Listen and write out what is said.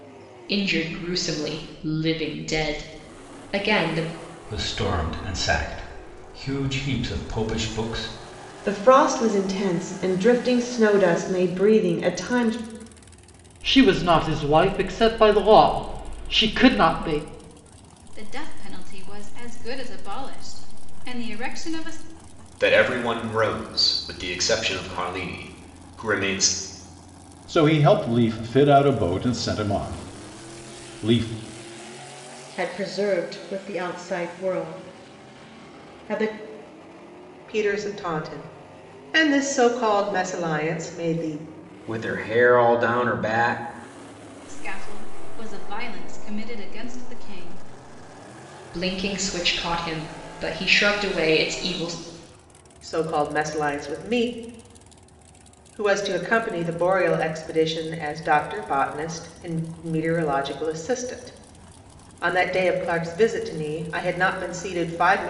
Injured gruesomely, living dead. Again was stormed and sacked. Huge heaps of popish books. The frost was intense, and drifting snow dust made breathing at times. She was not his wife except by the law. She could not be. The death penalty was as good as abolished, and the erection of a... That everyone rose, with the exception of Carlini, who remains... So he helped Leif fit out a boat and sent him on. Leif had preserved with the outside world. Peters and Taunton. And this so-called mesalliance made the... With her hair all down her back. Scaffold was a violence committed against the king. Blinking switch caught him, but he shrugged away its evils. So-called mesalliance with me, who was to accompany the Boreal expedition as doctor, botanist, and meteorological assistant. On that day of Clark's visit to me, I had not been seated 5 minutes